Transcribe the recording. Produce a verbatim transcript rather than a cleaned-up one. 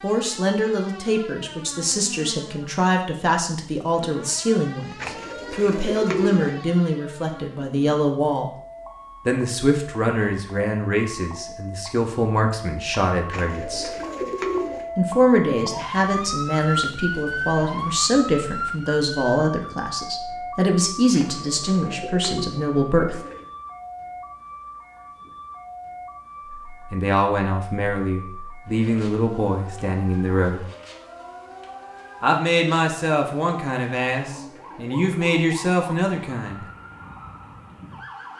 Four slender little tapers, which the sisters had contrived to fasten to the altar with sealing wax, threw a pale glimmer dimly reflected by the yellow wall. Then the swift runners ran races, and the skillful marksmen shot at targets. In former days, the habits and manners of people of quality were so different from those of all other classes that it was easy to distinguish persons of noble birth. And they all went off merrily, leaving the little boy standing in the road. I've made myself one kind of ass, and you've made yourself another kind.